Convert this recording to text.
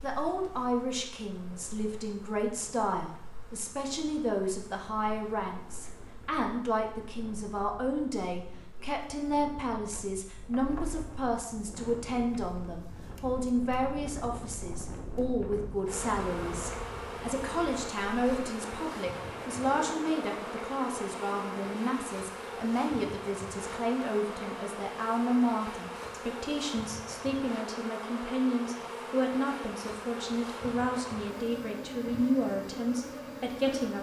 The old Irish kings lived in great style, especially those of the higher ranks, and, like the kings of our own day, kept in their palaces numbers of persons to attend on them, holding various offices, all with good salaries. As a college town, Overton's public was largely made up of the classes rather than the masses, and many of the visitors claimed Overton as their alma mater. Expectations, sleeping until my companions, who had not been so fortunate, aroused me at daybreak to renew our attempts at getting up